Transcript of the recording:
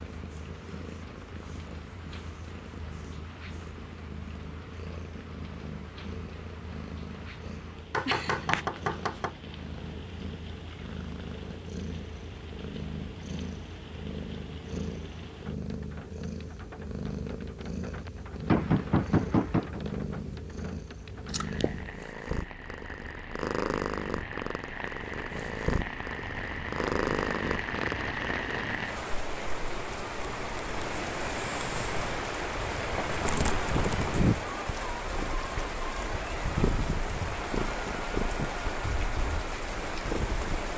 (no speech)